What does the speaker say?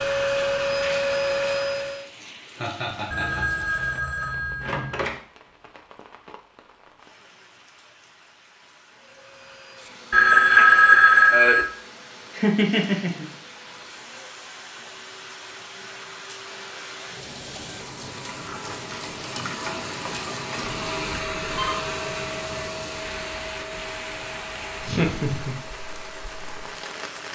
(no speech)